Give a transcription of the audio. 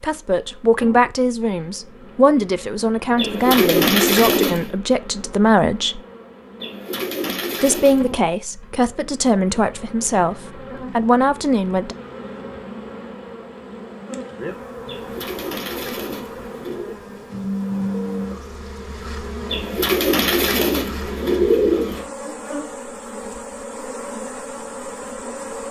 Cuthbert, walking back to his rooms, wondered if it was on account of the gambling that Mrs. Octagon objected to the marriage. This being the case, Cuthbert determined to act for himself, and one afternoon went